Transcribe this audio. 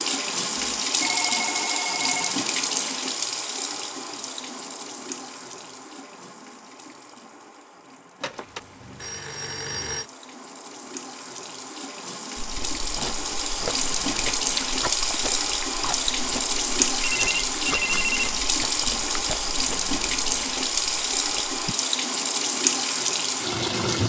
(no speech)